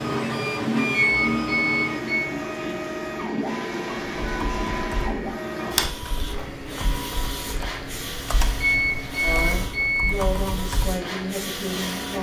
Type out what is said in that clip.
You all going this way, you hesitating.